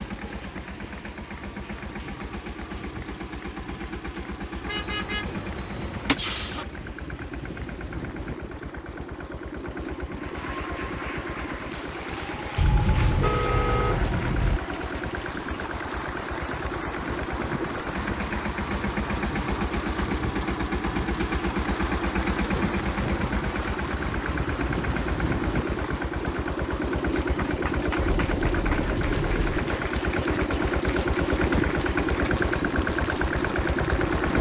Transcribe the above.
(no speech)